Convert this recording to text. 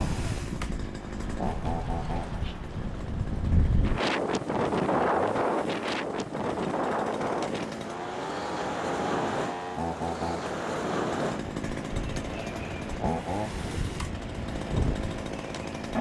(no speech)